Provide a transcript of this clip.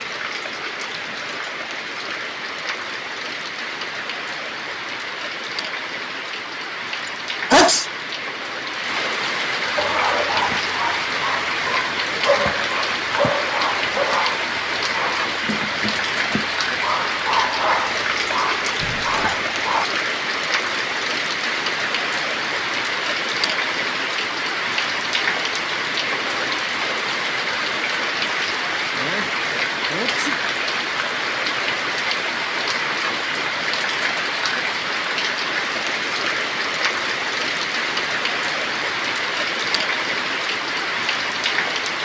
X.